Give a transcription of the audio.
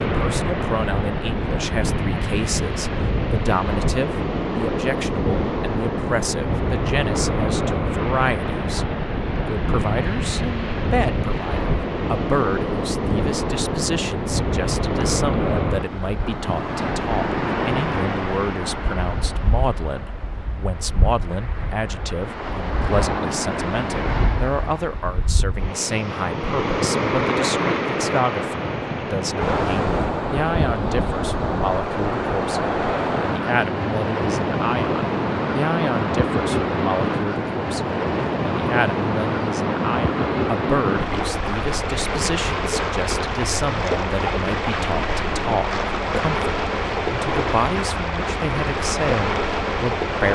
The personal pronoun in English has three cases: the dominative, the objectionable, and the oppressive. The genus has two varieties: good providers and bad provider. A bird whose thievish disposition suggested to someone that it might be taught to talk. In England, the word is pronounced maudlin, whence maudlin, adjective, and pleasantly sentimental. There are other arts serving the same high purpose, but the discrete lexicography does not name them. The ion differs from the molecule of corpuscle, and the atom that it is an ion. The ion differs from the molecule of corpuscle, and the atom that it is an ion. A bird whose thievish disposition suggested to someone that it might be taught to talk, comfort, until the bodies from which they had exhaled were